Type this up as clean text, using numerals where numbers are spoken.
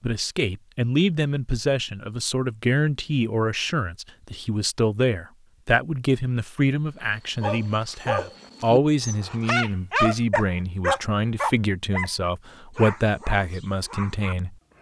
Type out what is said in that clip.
but escape and leave them in possession of a sort of guarantee or assurance that he was still there. That would give him the freedom of action that he must have. Always in his mean and busy brain he was trying to figure to himself what that packet must contain.